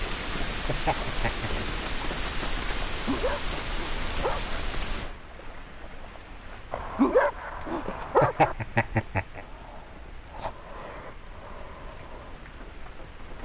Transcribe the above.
(no speech)